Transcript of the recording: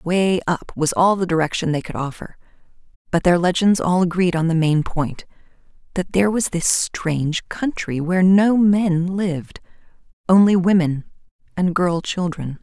Way up was all the direction they could offer. But their legends all agreed on the main point, that there was this strange country where no men lived, only women and girl children.